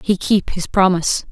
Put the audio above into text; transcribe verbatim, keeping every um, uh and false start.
he keep his promise.